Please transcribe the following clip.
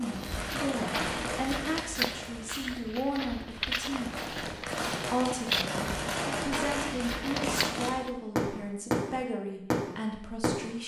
An axle tree seemed to worn out with fatigue. Altogether, it presented an indescribable appearance of beggary and prostration.